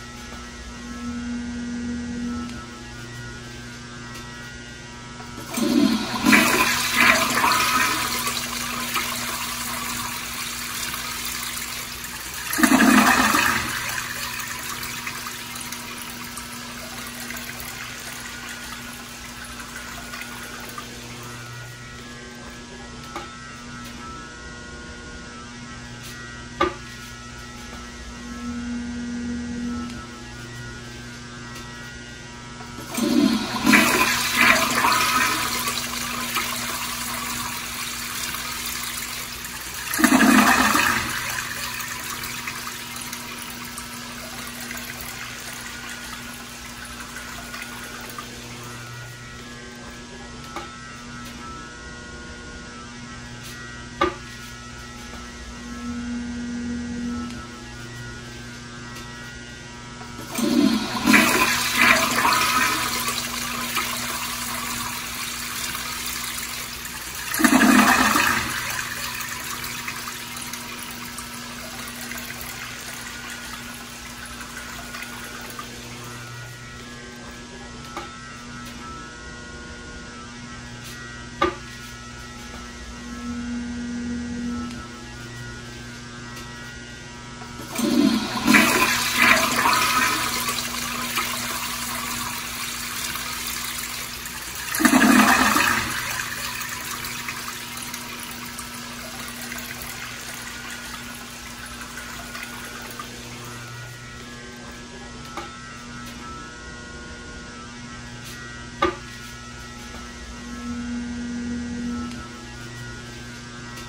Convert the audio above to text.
(no speech)